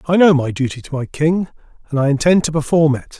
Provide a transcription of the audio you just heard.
I know my duty to my king, and I intend to perform it.